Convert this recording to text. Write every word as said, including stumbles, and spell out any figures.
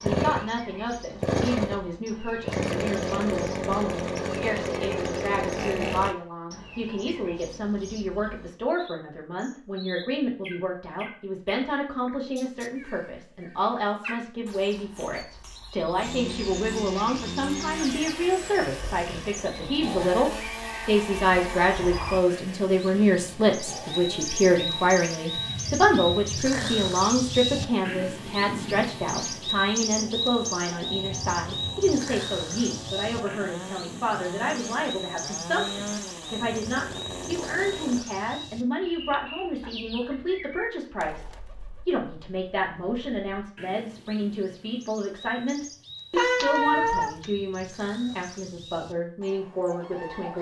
He thought nothing of this, even though his new purchase was a mere bundle of bones, scarcely able to drag his weary body along. You can easily get someone to do your work at the store for another month, when your agreement will be worked out. He was bent on accomplishing a certain purpose, and all else must give way before it. Still, I think she will wiggle along for some time and be of real service if I can fix up the heaves a little. Stacy's eyes gradually closed until they were mere slits, through which he peered inquiringly. The bundle, which proved to be a long strip of canvas, had stretched out, tying an end of the clothesline on either side. He didn't say so to me, but I overheard him telling Father that I was liable to have consumption if I did not. You earned him, Tad, and the money you brought home this evening will complete the purchase price. You don't need to make that motion, announced Ned, springing to his feet full of excitement. You still want a pony, do you, my son? Asked Missus Butler, leaning forward with a twinkle.